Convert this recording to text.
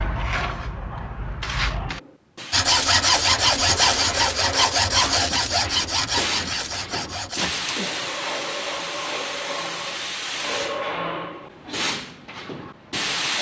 (no speech)